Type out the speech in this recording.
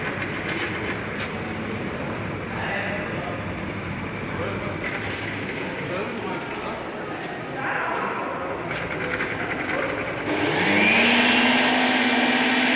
(no speech)